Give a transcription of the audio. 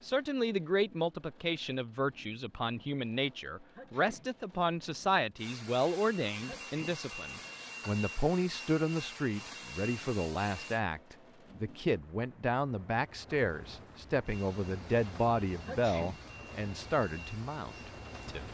Certainly the great multiplication of virtues upon human nature resteth upon societies well ordained and disciplined. When the pony stood on the street, ready for the last act, the kid went down the back stairs, stepping over the dead body of Belle, and started to mount. To